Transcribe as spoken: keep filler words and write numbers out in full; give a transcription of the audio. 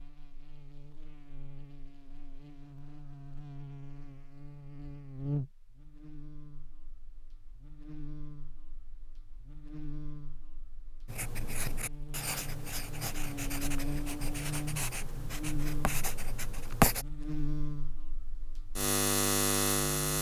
(no speech)